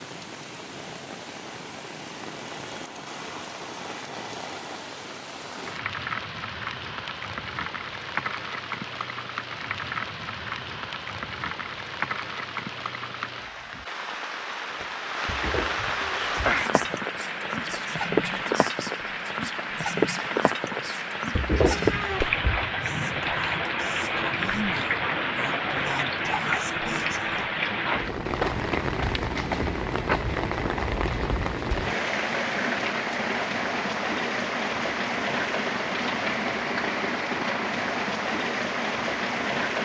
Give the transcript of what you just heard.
(no speech)